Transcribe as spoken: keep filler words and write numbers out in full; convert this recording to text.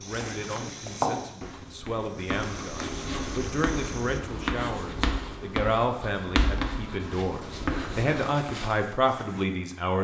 rendered it almost insensible to the swell of the Amazon, but during the torrential showers the Garral family had to keep indoors. They had to occupy profitably these hours